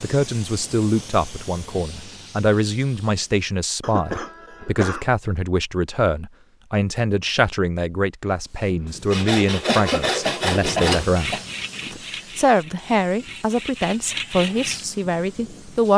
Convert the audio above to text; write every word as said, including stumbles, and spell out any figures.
The curtains were still looped up at one corner, and I resumed my station as spy, because if Catherine had wished to return, I intended shattering their great glass panes to a million of fragments, unless they let her out. Served Harry as a pretense for his severity towards